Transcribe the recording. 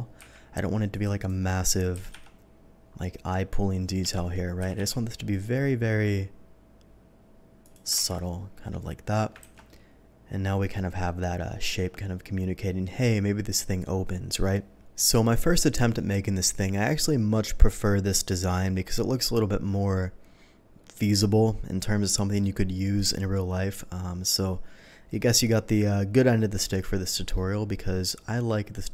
I don't want it to be like a massive, like, eye-pulling detail here, right? I just want this to be very, very subtle, kind of like that. And now we kind of have that shape kind of communicating, hey, maybe this thing opens, right? So my first attempt at making this thing, I actually much prefer this design because it looks a little bit more feasible in terms of something you could use in real life. So I guess you got the good end of the stick for this tutorial because I like this